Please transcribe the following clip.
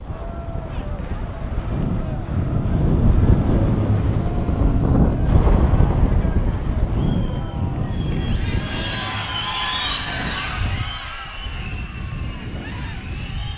(no speech)